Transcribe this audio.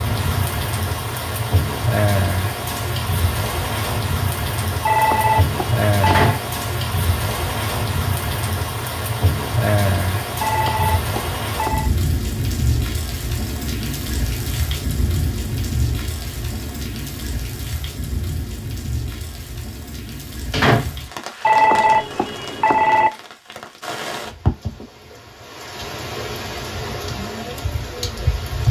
(no speech)